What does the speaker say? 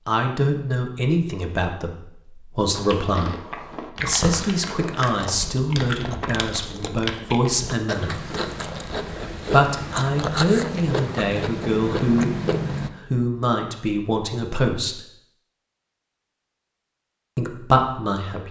"I don't know anything about them," was the reply. But Cecily's quick eyes still noted embarrassment in both voice and manner. "But I heard the other day of a girl who might be wanting a post." "But might have